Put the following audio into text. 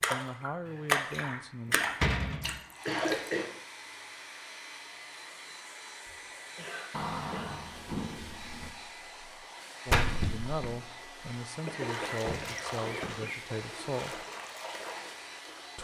And the higher we advance in the metal, and the sensitive salt excels the vegetative salt.